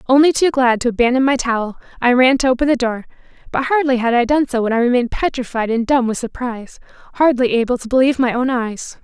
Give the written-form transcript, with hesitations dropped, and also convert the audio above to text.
Only too glad to abandon my towel, I ran to open the door, but hardly had I done so when I remained petrified and dumb with surprise, hardly able to believe my own eyes.